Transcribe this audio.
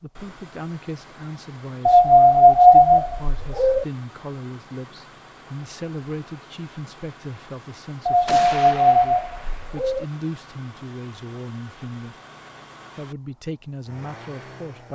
The perfect anarchist answered by a smile which did not part his thin, colourless lips, and the celebrated Chief Inspector felt a sense of superiority which induced him to raise a warning finger. That would be taken as a matter of course by